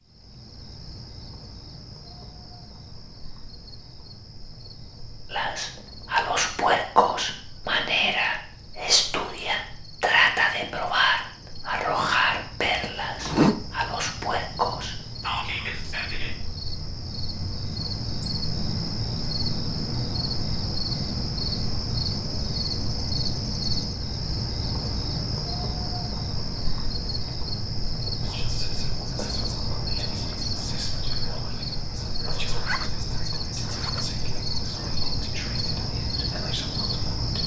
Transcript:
A los puercos, manera, estudia, trata de probar, arrojar perlas a los puercos.